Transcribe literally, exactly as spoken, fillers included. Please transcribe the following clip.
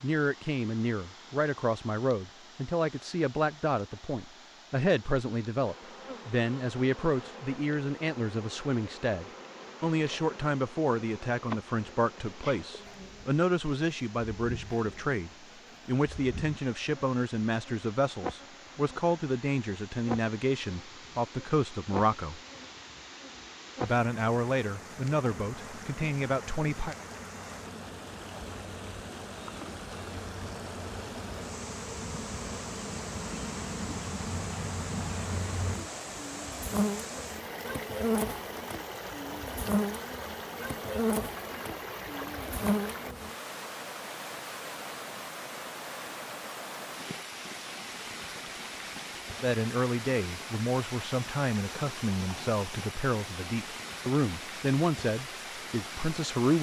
Nearer it came and nearer, right across my road, until I could see a black dot at the point. A head presently developed. Then, as we approached, the ears and antlers of a swimming stag. Only a short time before the attack on the French bark took place, a notice was issued by the British Board of Trade, in which the attention of ship owners and masters of vessels was called to the dangers attending navigation off the coast of Morocco. About an hour later, another boat, containing about twenty pirates, that in early days the Moors were some time in accustoming themselves to the perils of the deep. Haroun then one said, "Is Princess Haroun